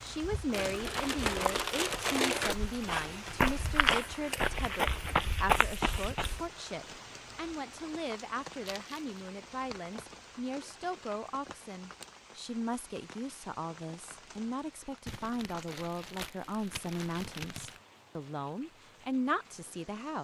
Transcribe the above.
She was married in the year 1879 to Mr. Richard Tebrick after a short courtship, and went to live after their honeymoon at Rylands near Stoke-on-Avon. She must get used to all this and not expect to find all the world like her own sunny mountains, alone, and not to see the house.